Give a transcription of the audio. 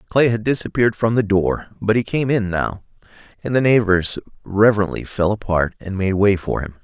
Clay had disappeared from the door, but he came in now, and the neighbors reverently fell apart and made way for him.